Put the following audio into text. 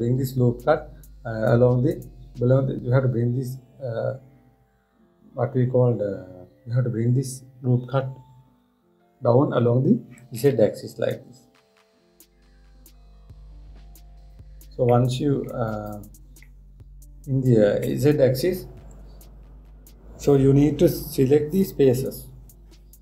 Bring this loop cut along the you have to bring this what we call you have to bring this loop cut down along the Z axis like this. So once you in the Z axis, so you need to select the spaces.